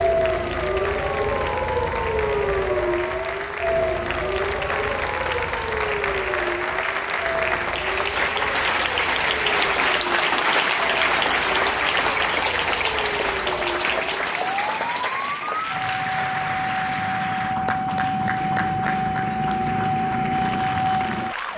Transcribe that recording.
(no speech)